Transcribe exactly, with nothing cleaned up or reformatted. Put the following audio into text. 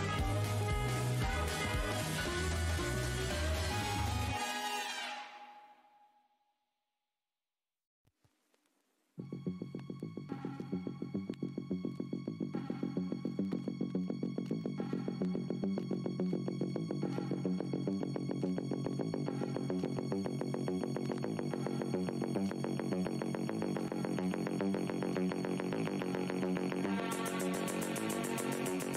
(no speech)